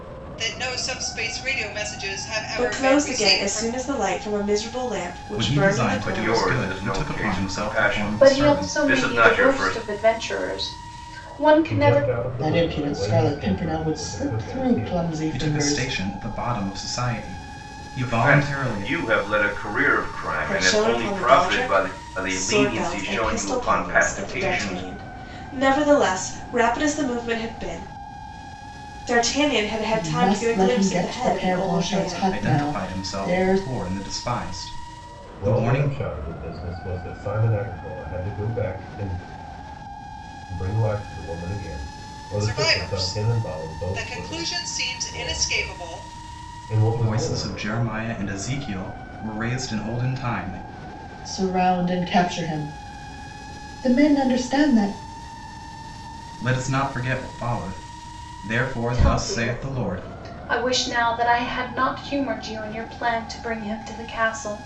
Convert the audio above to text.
that no subspace radio messages have ever been closed again as soon as the light from a miserable lamp which burned in the corner was good, took upon himself passion. But he also made you the worst of adventurers. One can never... That impudent Scarlet Pimpernel would slip through clumsy fingers. He took a station at the bottom of society. You voluntarily... You have led a career of crime and have only profited by the leniency shown you upon past occasions. Nevertheless, rapid as the movement had been, D'Artagnan had had time to get a glimpse of the head of the old man. Identified himself as the poor and the despised. The warning shot of the business was that Simon Agricola had to go back and bring life to the woman again. Survivors. The conclusion seems inescapable. The voices of Jeremiah and Ezekiel were raised in olden time. Surround and capture him. The men understand that. Let us not forget what followed. Therefore, thus saith the Lord. I wish now that I had not humored you in your plan to bring him to the castle.